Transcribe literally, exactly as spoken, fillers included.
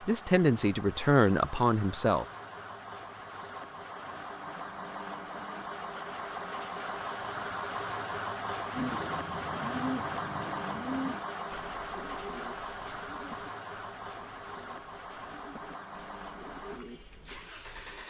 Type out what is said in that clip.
this tendency to return upon himself.